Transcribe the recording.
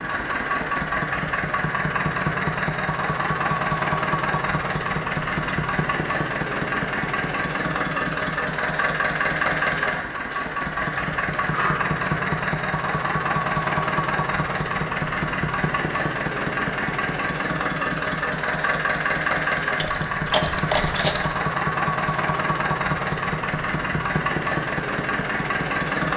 (no speech)